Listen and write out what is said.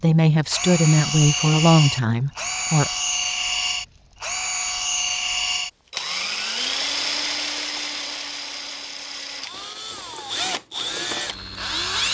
They may have stood in that way for a long time, or